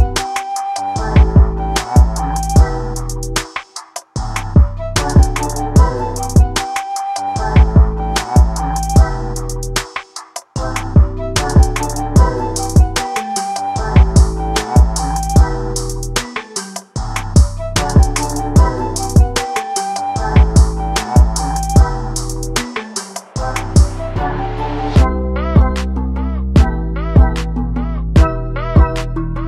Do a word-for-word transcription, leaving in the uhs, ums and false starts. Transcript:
(no speech)